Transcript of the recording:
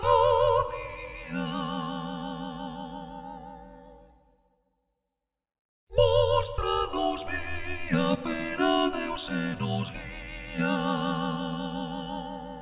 (no speech)